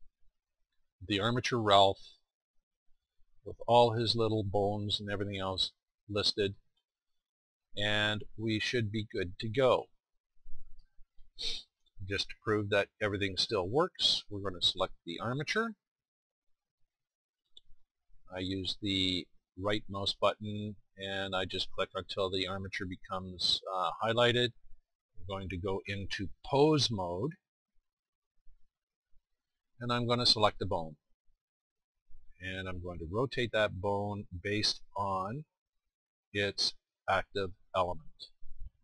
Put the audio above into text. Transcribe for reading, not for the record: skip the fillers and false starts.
the Armature Ralph with all his little bones and everything else listed, and we should be good to go. Just to prove that everything still works, we're going to select the armature. I use the right mouse button and I just click until the armature becomes highlighted. I'm going to go into pose mode and I'm going to select the bone. And I'm going to rotate that bone based on its active element.